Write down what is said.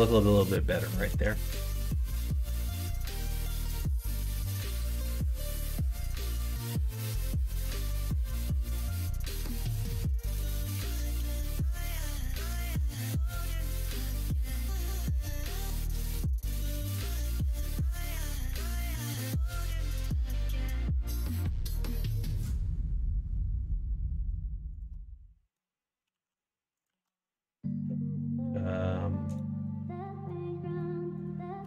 Look a little bit better right there.